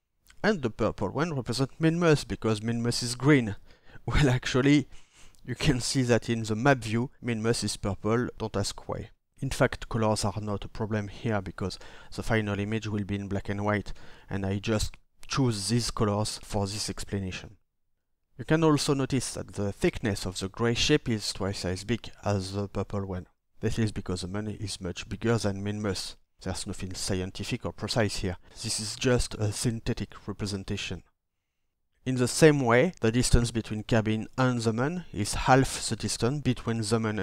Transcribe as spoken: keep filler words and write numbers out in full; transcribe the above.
And the purple one represents Minmus, because Minmus is green. Well, actually, you can see that in the map view, Minmus is purple, don't ask why. In fact, colors are not a problem here, because the final image will be in black and white, and I just choose these colors for this explanation. You can also notice that the thickness of the gray shape is twice as big as the purple one. This is because the moon is much bigger than Minmus. There's nothing scientific or precise here. This is just a synthetic representation. In the same way, the distance between Kerbin and the moon is half the distance between the moon